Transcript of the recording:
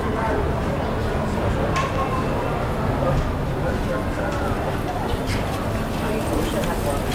(no speech)